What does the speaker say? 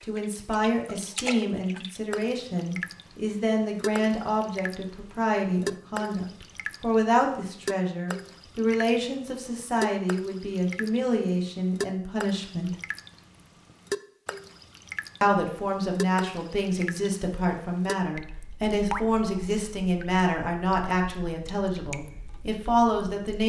To inspire esteem and consideration is then the grand object of propriety of conduct. For without this treasure, the relations of society would be a humiliation and punishment. Now that forms of natural things exist apart from matter, and as forms existing in matter are not actually intelligible, it follows that the